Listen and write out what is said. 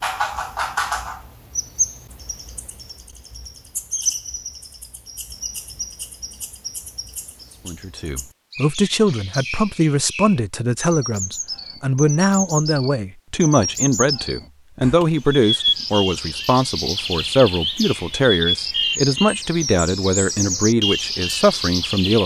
Winter 2. Both the children had promptly responded to the telegrams and were now on their way. Too much inbred to. And though he produced, or was responsible for several beautiful terriers, it is much to be doubted whether in a breed which is suffering from the